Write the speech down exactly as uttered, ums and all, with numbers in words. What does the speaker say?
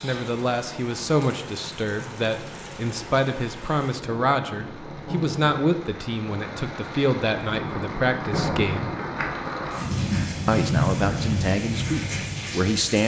Nevertheless, he was so much disturbed that, in spite of his promise to Roger, he was not with the team when it took the field that night for the practice game. He's now about to tag in speech, where he stands